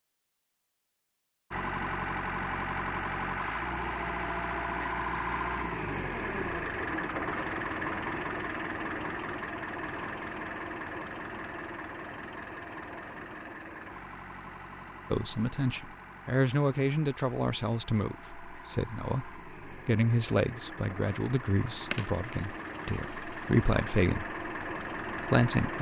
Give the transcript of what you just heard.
Some attention. "There's no occasion to trouble ourselves to move," said Noah, getting his legs by gradual degrees abroad again. "Dear," replied Fagin, glancing